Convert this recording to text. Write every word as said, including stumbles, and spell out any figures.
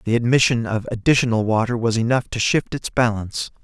The admission of additional water was enough to shift its balance.